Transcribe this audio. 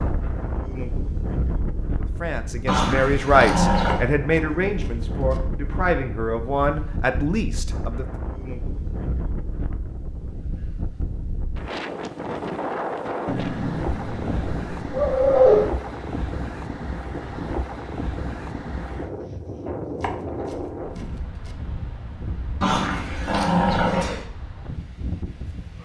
France against Mary's rights and had made arrangements for depriving her of one, at least, of the...